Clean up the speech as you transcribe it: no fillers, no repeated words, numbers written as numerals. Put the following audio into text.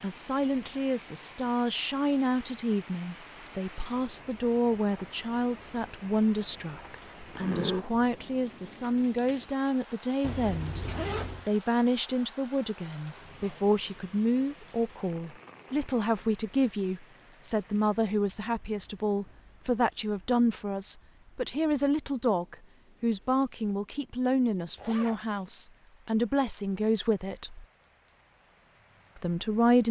As silently as the stars shine out at evening, they passed the door where the child sat wonder-struck, and as quietly as the sun goes down at the day's end, they vanished into the wood again before she could move or call. "Little have we to give you," said the mother, who was the happiest of all, "for that you have done for us, but here is a little dog, whose barking will keep loneliness from your house, and a blessing goes with it." Them to ride